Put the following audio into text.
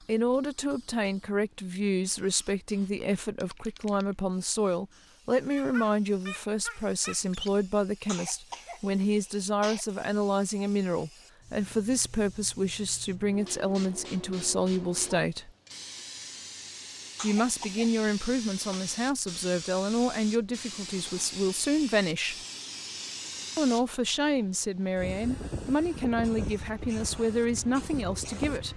In order to obtain correct views respecting the effect of quicklime upon the soil, let me remind you of the first process employed by the chemist when he is desirous of analysing a mineral, and for this purpose wishes to bring its elements into a soluble state. "You must begin your improvements on this house," observed Eleanor, "and your difficulties will soon vanish." "Eleanor, for shame," said Marianne. "Money can only give happiness where there is nothing else to give it.